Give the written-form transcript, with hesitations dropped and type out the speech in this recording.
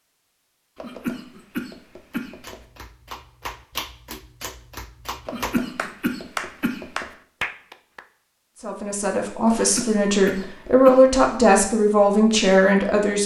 Itself in a set of office furniture, a roller-top desk, a revolving chair, and others